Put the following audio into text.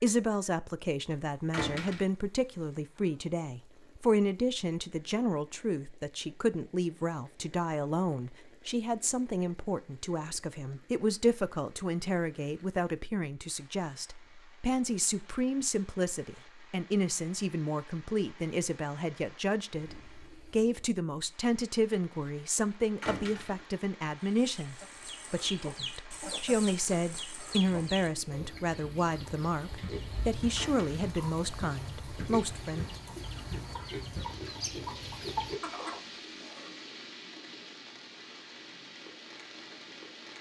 Isabel's application of that measure had been particularly free today, for in addition to the general truth that she couldn't leave Ralph to die alone, she had something important to ask of him. It was difficult to interrogate without appearing to suggest. Pansy's supreme simplicity, and innocence even more complete than Isabel had yet judged it, gave to the most tentative inquiry something of the effect of an admonition. But she didn't. She only said, in her embarrassment rather wide of the mark, that he surely had been most kind, most friendly.